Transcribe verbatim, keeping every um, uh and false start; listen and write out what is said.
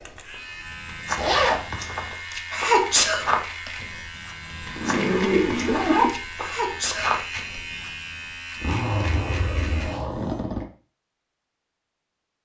(no speech)